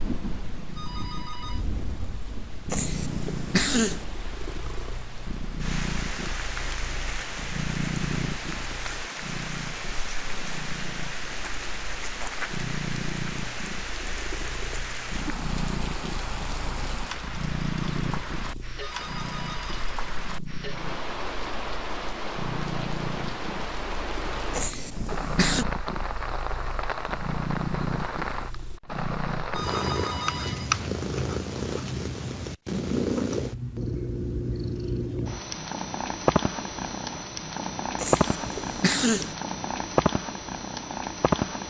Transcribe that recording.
(no speech)